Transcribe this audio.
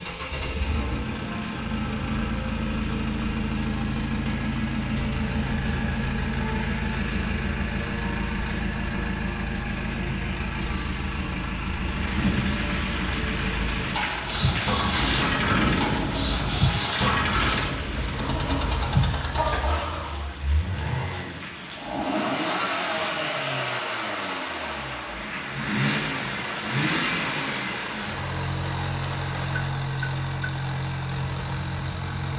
(no speech)